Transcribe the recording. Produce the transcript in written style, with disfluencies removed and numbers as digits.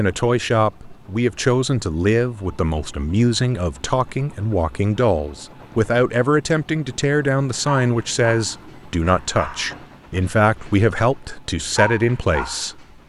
In a toy shop, we have chosen to live with the most amusing of talking and walking dolls, without ever attempting to tear down the sign which says, "Do not touch." In fact, we have helped to set it in place.